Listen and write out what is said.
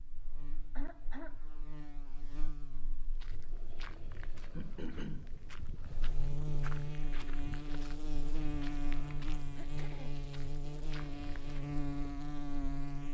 (no speech)